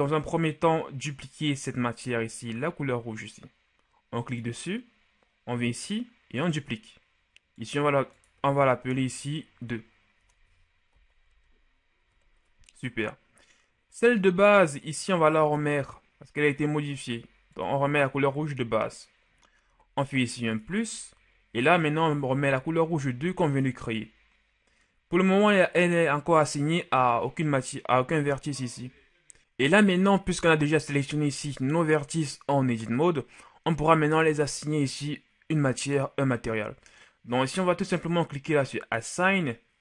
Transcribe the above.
Dans un premier temps, dupliquer cette matière ici, la couleur rouge ici. On clique dessus, on vient ici et on duplique. Ici, on va l'appeler ici 2. Super. Celle de base, ici, on va la remettre parce qu'elle a été modifiée. Donc, on remet la couleur rouge de base. On fait ici un plus. Et là, maintenant, on remet la couleur rouge 2 qu'on vient de créer. Pour le moment, elle est encore assignée à aucun vertice ici. Et là, maintenant, puisqu'on a déjà sélectionné ici nos vertices en Edit Mode, on pourra maintenant les assigner ici une matière, un matériel. Donc ici, on va tout simplement cliquer là sur Assign.